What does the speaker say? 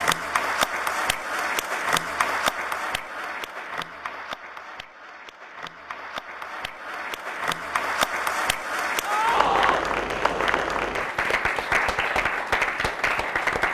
(no speech)